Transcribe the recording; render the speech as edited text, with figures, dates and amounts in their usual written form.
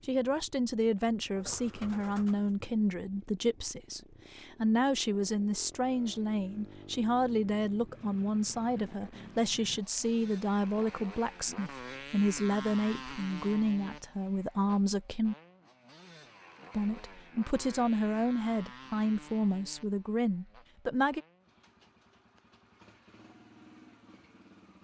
She had rushed into the adventure of seeking her unknown kindred, the gypsies, and now she was in this strange lane. She hardly dared look on one side of her, lest she should see the diabolical blacksmith in his leathern apron grinning at her with arms akimbo on it, and put it on her own head, hind foremost, with a grin. But Maggie